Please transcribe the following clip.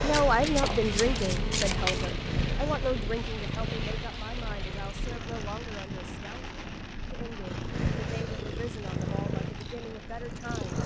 No, I've not been drinking, said Helbert. I want no drinking to help me make up my mind as I'll serve no longer under a scout. The ending, the day we were risen on the wall like the beginning of better times.